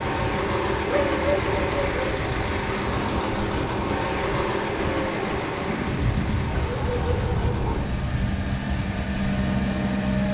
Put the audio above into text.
(no speech)